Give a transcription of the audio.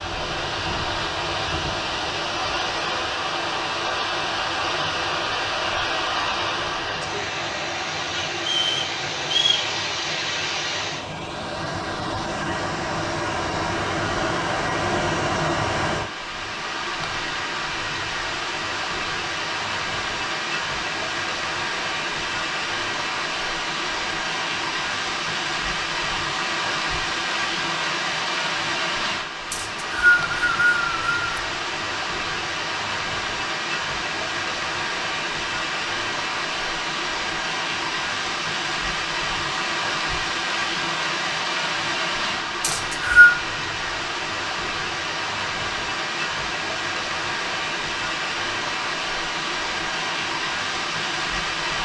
(no speech)